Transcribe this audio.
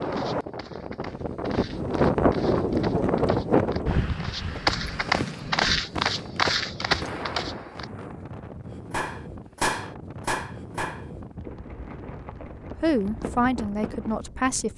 who, finding they could not pacify